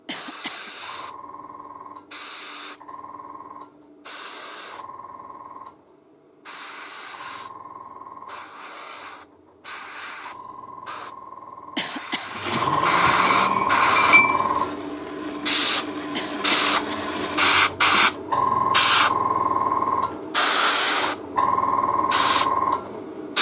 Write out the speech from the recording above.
(no speech)